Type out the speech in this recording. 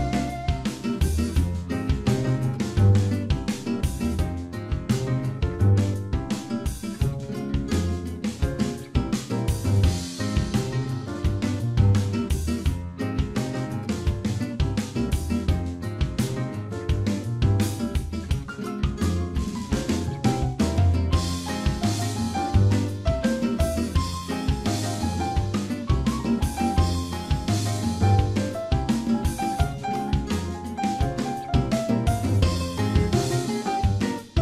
(no speech)